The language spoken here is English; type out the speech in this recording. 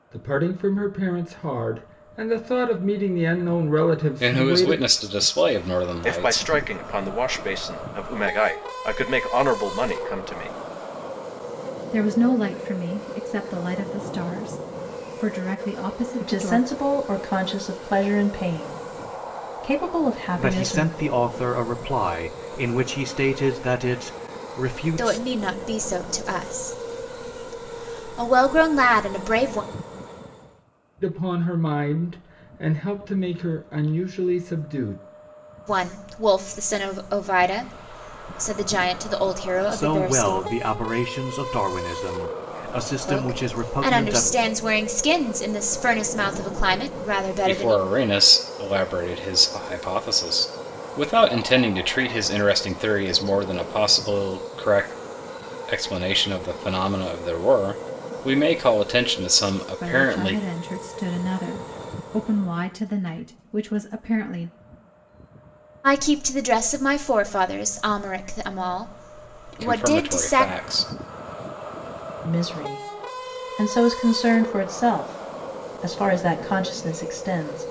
The parting from her parents hard, and the thought of meeting the unknown relatives... And who has witnessed a display of northern lights. If by striking upon the wash basin of Umegai, I could make honorable money come to me. There was no light for me, except the light of the stars, for directly opposite which is sensible or conscious of pleasure and pain, capable of happiness... But he sent the author a reply, in which he stated that it refutes... Though it need not be so to us. A well-grown lad and a brave one. Upon her mind, and helped to make her unusually subdued. One, Wolf, the son of Ovida, said the giant to the old hero of the bear well the aberrations of Darwinism, a system which is repugnant and understands wearing skins in this furnace mouth of a climate rather better before than... Arenas elaborated his hypothesis, without intending to treat his interesting theory as more than a possible correct explanation of the phenomena of their war. We may call attention to some apparently... Where the entered stood another, open wide to the night, which was apparently... I keep to the dress of my forefathers, Almeric the Amal. What did facts. Misery, and so is concerned for itself, as far as that consciousness extends.